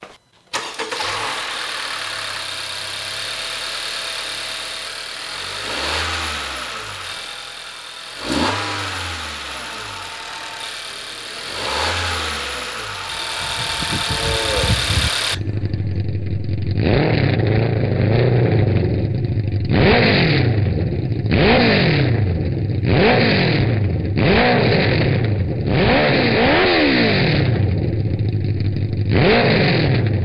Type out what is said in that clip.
(no speech)